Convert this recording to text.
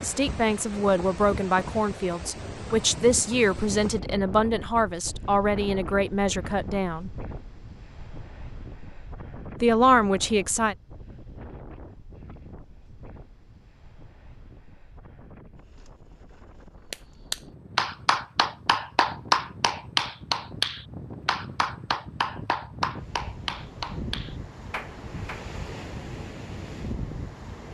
Steep banks of wood were broken by cornfields, which this year presented an abundant harvest, already in a great measure cut down. The alarm which he excited